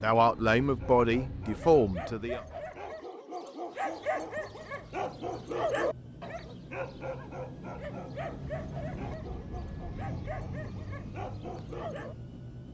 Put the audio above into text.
Thou art lame of body, deformed to the eye.